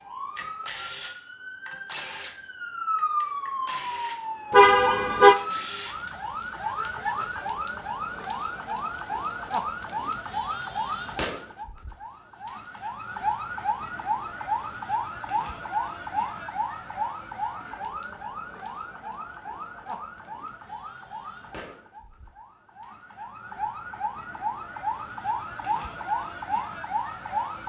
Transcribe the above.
(no speech)